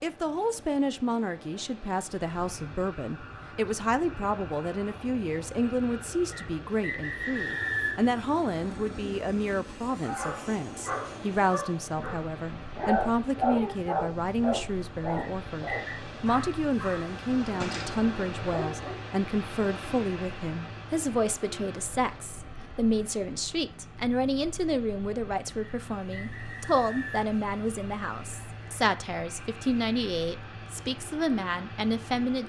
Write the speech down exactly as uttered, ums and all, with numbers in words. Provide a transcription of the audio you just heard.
If the whole Spanish monarchy should pass to the House of Bourbon, it was highly probable that in a few years England would cease to be great and free, and that Holland would be a mere province of France. He roused himself, however, and promptly communicated by riding with Shrewsbury and Orford. Montague and Vernon came down to Tunbridge Wells and conferred fully with him. His voice betrayed his sex. The maidservant shrieked, and running into the room where the rites were performing, told that a man was in the house. Satires fifteen ninety-eight speaks of a man and effeminate